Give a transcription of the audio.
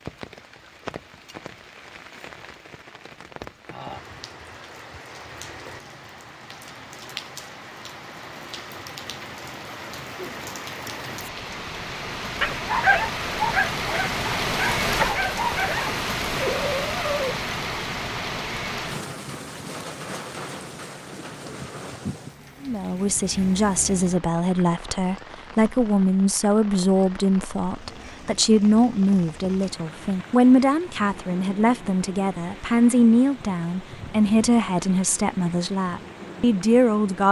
Mel was sitting just as Isabel had left her, like a woman so absorbed in thought that she had not moved a little finger. When Madame Catherine had left them together, Pansy kneeled down and hid her head in her stepmother's lap. "Dear old God,"